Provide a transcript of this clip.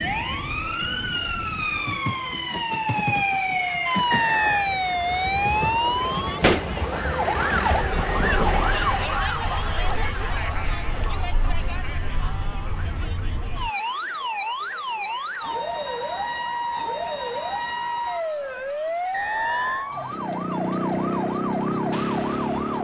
(no speech)